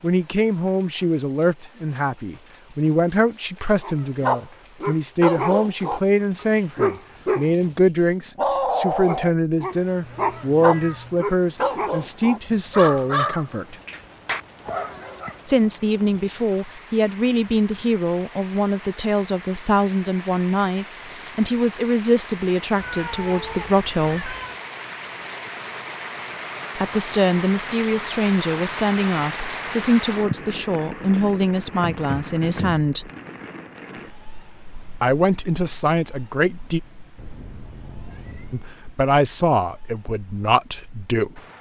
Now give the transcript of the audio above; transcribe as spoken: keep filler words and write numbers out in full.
When he came home, she was alert and happy. When he went out, she pressed him to go. When he stayed at home, she played and sang for him, made him good drinks, superintended his dinner, warmed his slippers, and steeped his soul in comfort. Since the evening before, he had really been the hero of one of the tales of the Thousand and One Nights, and he was irresistibly attracted towards the grotto. At the stern, the mysterious stranger was standing up, looking towards the shore and holding a spyglass in his hand. I went into science a great deal, but I saw it would not do.